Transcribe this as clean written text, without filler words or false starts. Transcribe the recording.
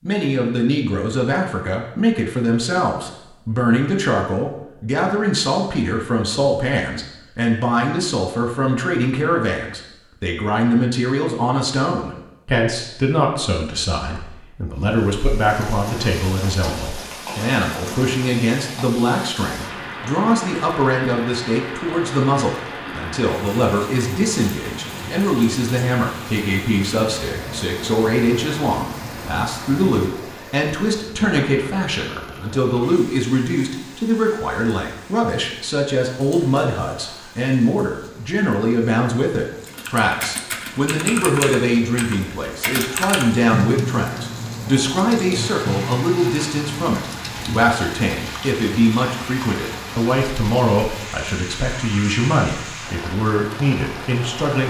Many of the Negroes of Africa make it for themselves, burning the charcoal, gathering saltpeter from salt pans, and buying the sulfur from trading caravans. They grind the materials on a stone. Hence did not so decide, and the letter was put back upon the table at his elbow. An animal pushing against the black string draws the upper end of the stake towards the muzzle until the lever is disengaged and releases the hammer. Take a piece of stick 6 or 8 inches long, pass through the loop, and twist tourniquet fashion until the loop is reduced to the required length. Rubbish, such as old mud huts and mortar, generally abounds with it. Tracks. When the neighborhood of a drinking place is trodden down with tracks, describe a circle a little distance from it to ascertain if it be much frequented. A wife tomorrow, I should expect to use your money, if it were needed, in struggling